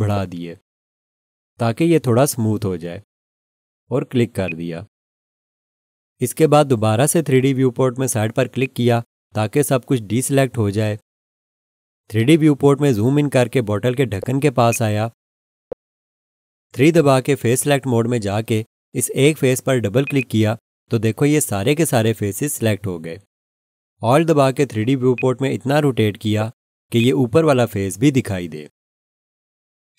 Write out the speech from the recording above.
बढ़ा दिए ताकि ये थोड़ा स्मूथ हो जाए और क्लिक कर दिया। इसके बाद दोबारा से 3D व्यू पोर्ट में साइड पर क्लिक किया ताकि सब कुछ डीसिलेक्ट हो जाए। 3D व्यू पोर्ट में जूम इन करके बोतल के ढक्कन के पास आया। 3 दबा के फेस सिलेक्ट मोड में जाके इस एक फेस पर डबल क्लिक किया तो देखो ये सारे के सारे फेसेस सिलेक्ट हो गए। ऑल दबा के 3D व्यू पोर्ट में इतना रोटेट किया कि ये ऊपर वाला फेस भी दिखाई दे।